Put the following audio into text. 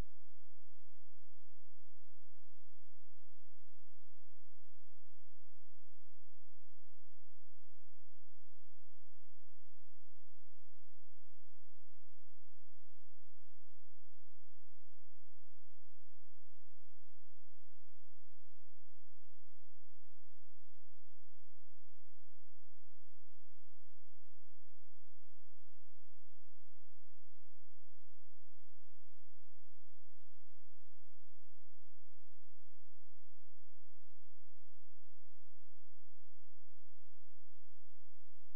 (no speech)